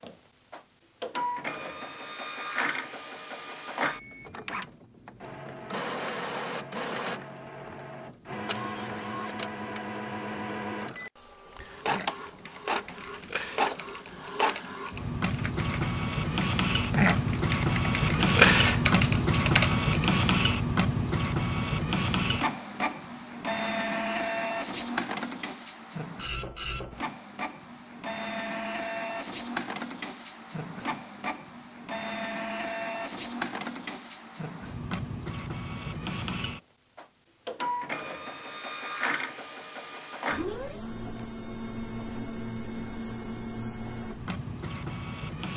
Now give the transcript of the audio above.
(no speech)